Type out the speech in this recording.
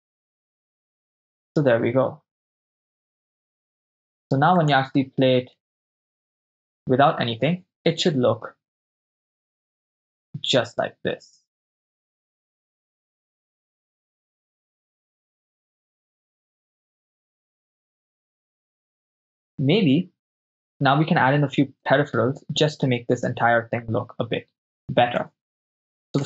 So there we go. So now when you actually play it without anything, it should look just like this. Maybe now we can add in a few peripherals just to make this entire thing look a bit better.